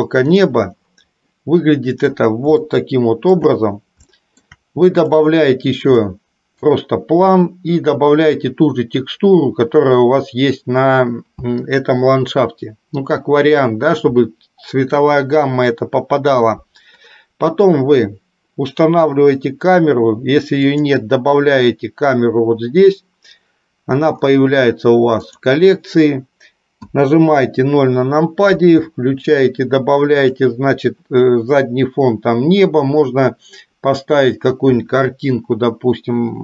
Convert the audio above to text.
неба. Выглядит это вот таким вот образом. Вы добавляете еще просто план и добавляете ту же текстуру, которая у вас есть на этом ландшафте. Ну, как вариант, да, чтобы цветовая гамма это попадала. Потом вы устанавливаете камеру. Если ее нет, добавляете камеру вот здесь. Она появляется у вас в коллекции. Нажимаете 0 на нампаде, включаете, добавляете, значит, задний фон, там небо. Можно поставить какую-нибудь картинку, допустим,